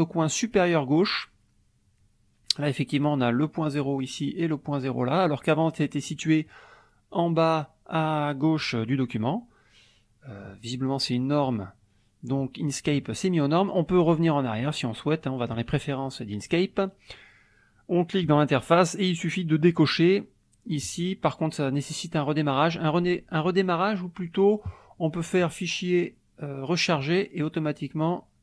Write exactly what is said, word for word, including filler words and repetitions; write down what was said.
Au coin supérieur gauche, là effectivement on a le point zéro ici et le point zéro là, alors qu'avant c'était situé en bas à gauche du document. Euh, visiblement c'est une norme, donc Inkscape s'est mis aux normes. On peut revenir en arrière si on souhaite, hein. On va dans les préférences d'Inkscape, on clique dans l'interface et il suffit de décocher ici. Par contre ça nécessite un redémarrage, un, redé un redémarrage ou plutôt on peut faire fichier euh, recharger et automatiquement